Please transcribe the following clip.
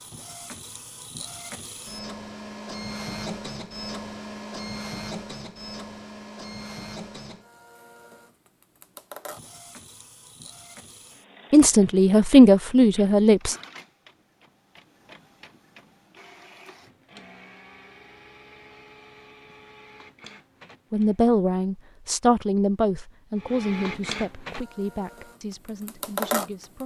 Instantly her finger flew to her lips. When the bell rang, startling them both and causing him to step quickly back. His present condition gives